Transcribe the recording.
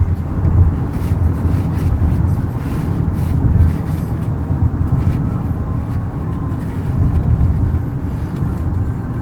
(no speech)